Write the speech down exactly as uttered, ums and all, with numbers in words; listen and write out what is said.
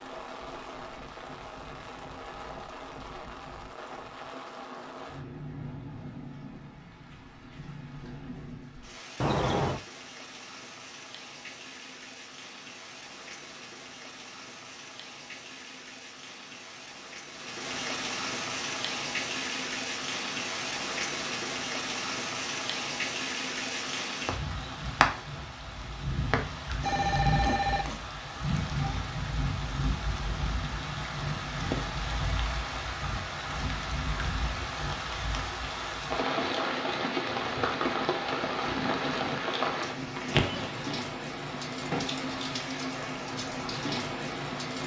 (no speech)